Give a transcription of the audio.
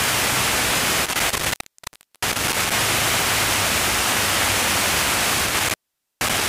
(no speech)